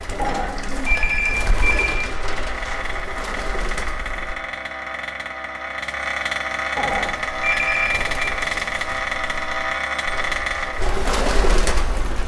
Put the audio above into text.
(no speech)